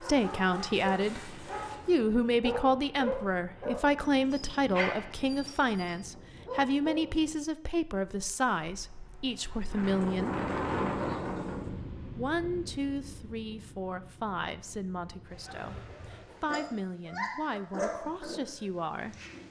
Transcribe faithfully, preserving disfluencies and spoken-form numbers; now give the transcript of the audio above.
Stay, Count, he added. You who may be called the Emperor, if I claim the title of King of Finance, have you many pieces of paper of this size, each worth a million? One, two, three, four, five, said Monte Cristo. Five million. Why, what a crossness you are!